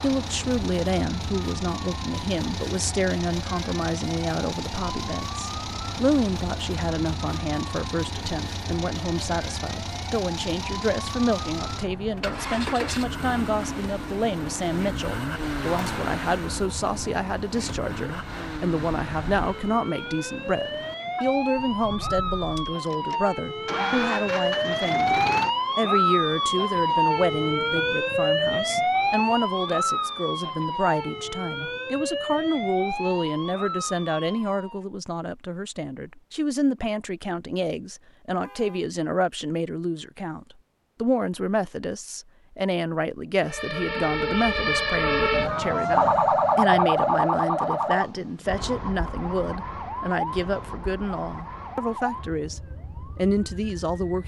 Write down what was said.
He looked shrewdly at Anne, who was not looking at him, but was staring uncompromisingly out over the poppy beds. Lillian thought she had enough on hand for a first attempt, and went home satisfied. Go and change your dress for milking, Octavia, and don't spend quite so much time gossiping up the lane with Sam Mitchell. The last one I had was so saucy I had to discharge her, and the one I have now cannot make decent bread. The old Irving homestead belonged to his older brother, who had a wife and family. Every year or two there had been a wedding in the big brick farmhouse, and one of old Essex girls had been the bride each time. It was a cardinal rule with Lillian never to send out any article that was not up to her standard. She was in the pantry counting eggs, and Octavia's interruption made her lose her count. The Warrens were Methodists, and Anne rightly guessed that he had gone to the Methodist prayer meeting at Cherry Valley. And I made up my mind that if that didn't fetch it, nothing would, and I'd give up for good and all. Several factories, and into these all the working